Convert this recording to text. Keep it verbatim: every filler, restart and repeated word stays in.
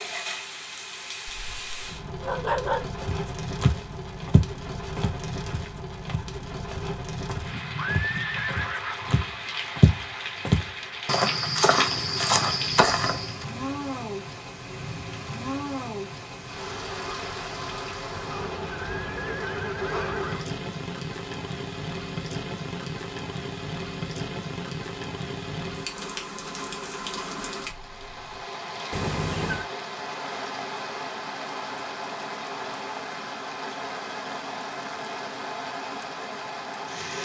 (no speech)